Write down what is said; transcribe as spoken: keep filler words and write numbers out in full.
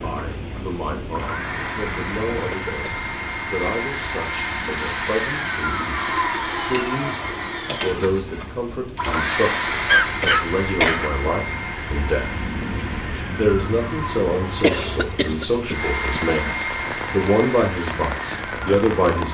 I am a mind body when the no other does, but I was such as are pleasant and easy to amuse me, or those that comfort and instruct me, and to regulate my life and death. There is nothing so unsociable and sociable as man, the one by his vice, the other by his